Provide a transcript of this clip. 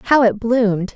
how it bloomed.